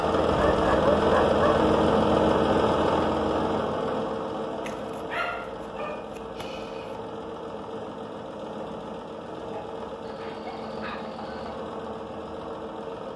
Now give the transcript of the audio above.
(no speech)